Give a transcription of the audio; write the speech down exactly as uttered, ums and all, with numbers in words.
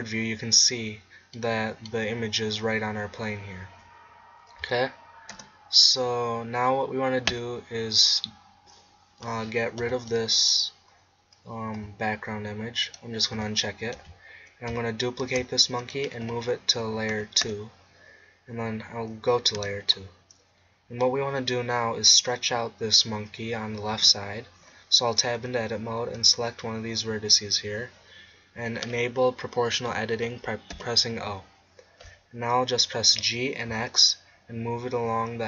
view, you can see that the image is right on our plane here. Okay, so now what we want to do is uh, get rid of this um, background image. I'm just going to uncheck it. And I'm going to duplicate this monkey and move it to layer two. And then I'll go to layer two. And what we want to do now is stretch out this monkey on the left side. So I'll tab into edit mode and select one of these vertices here and enable proportional editing by pressing O. Now I'll just press G and X and move it along that